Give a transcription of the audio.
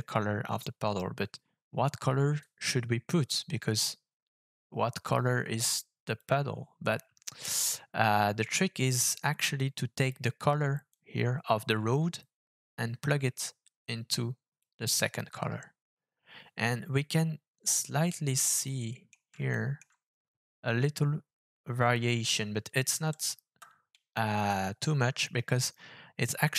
color of the puddle, but what color should we put? Because what color is the puddle? But the trick is actually to take the color here of the road and plug it into the second color. And we can slightly see here a little variation, but it's not too much because it's actually